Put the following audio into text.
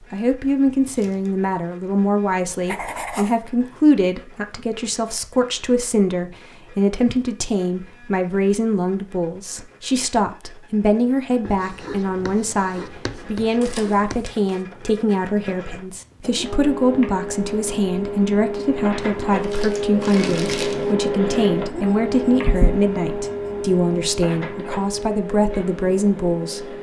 I hope you have been considering the matter a little more wisely, and have concluded not to get yourself scorched to a cinder in attempting to tame my brazen-lunged bulls." She stopped, and bending her head back and on one side, began with a rapid hand taking out her hairpins. So she put a golden box into his hand and directed him how to apply the perfume unguent which it contained, and where to meet her at midnight. "Do you understand? You're caused by the breath of the brazen bulls.